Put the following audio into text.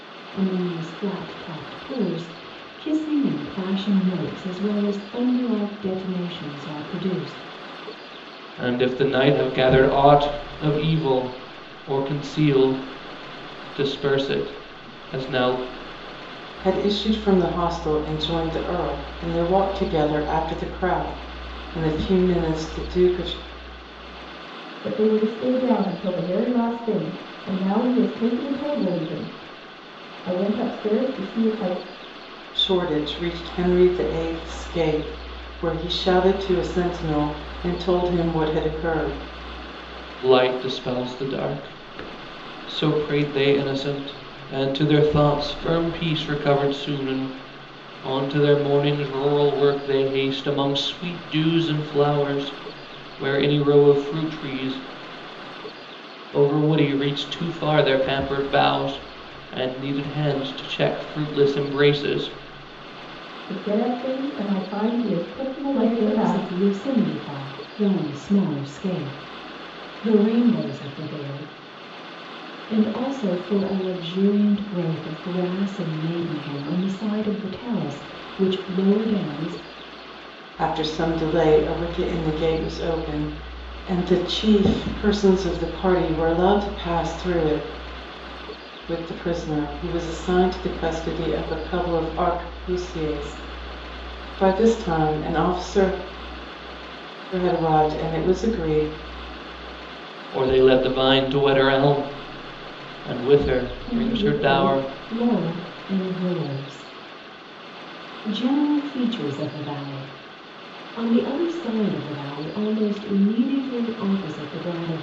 Emily's flat-topped pillars, hissing and clashing notes as well as thunder-like detonations are produced. And if the night have gathered aught of evil or concealed, disperse it, as Nell had issued from the hostel and joined the Earl, and they walked together after the crowd. In a few minutes the Duke of... But they were to stay down until the very last thing, and now he has taken the table even. I went upstairs to see if I... Shoreditch reached Henry VIII's gate, where he shouted to a sentinel and told him what had occurred. Light dispels the dark. So prayed they innocent, and to their thoughts firm peace recovered soon, and on to their morning's rural work they haste among sweet dews and flowers, where any row of fruit trees over woody reached too far their pampered boughs, and needed hands to check fruitless embraces. The dead thing, and I find he is putting away the path of Yosemite Fall, though on a smaller scale. The rainbows are prevailed, and also for a luxuriant growth of grass and maidenhair on the side of the terrace, which lower down is... After some delay, a wicket in the gate was opened, and the chief persons of the party were allowed to pass through it with the prisoner, who was assigned to the custody of a couple of arquebusiers. By this time, an officer had arrived, and it was agreed. Or they led the vine to wed her elm, and with her brings her dower. Laurel and willows. General features of the valley. On the other side of the valley, almost immediately opposite the bridle